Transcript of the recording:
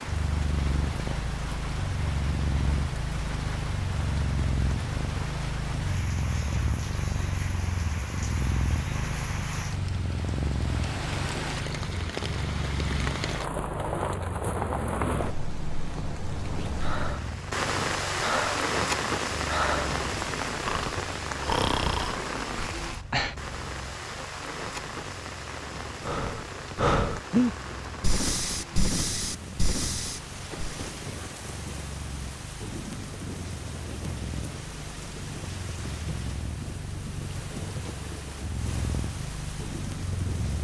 (no speech)